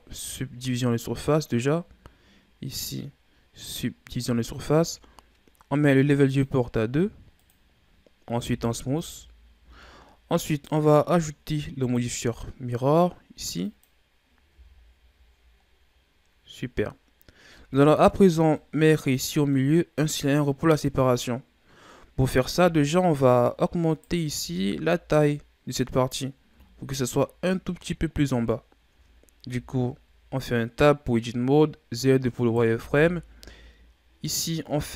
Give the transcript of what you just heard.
subdivision de surface déjà. Ici, subdivision de surface. On met le level viewport à 2. Ensuite en smooth. Ensuite, on va ajouter le modifier mirror ici. Super. Nous allons à présent mettre ici au milieu un cylindre pour la séparation. Pour faire ça, déjà, on va augmenter ici la taille de cette partie pour que ce soit un tout petit peu plus en bas. Du coup, on fait un tab pour Edit Mode, Z pour le wireframe. Ici, on fait